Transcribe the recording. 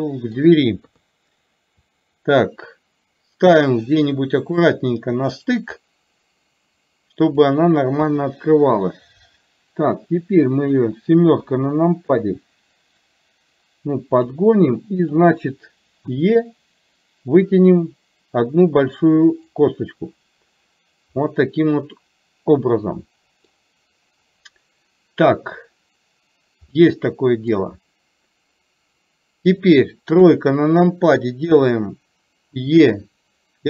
к двери. Так, ставим где-нибудь аккуратненько на стык, чтобы она нормально открывалась. Так, теперь мы ее, семерка на нампаде, подгоним и, значит, вытянем одну большую косточку. Вот таким вот образом. Так, есть такое дело. Теперь тройка на нампаде делаем Е5.